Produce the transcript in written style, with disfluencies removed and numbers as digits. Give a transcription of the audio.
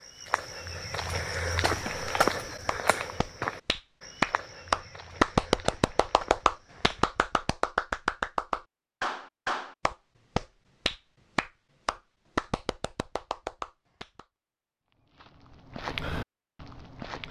(no speech)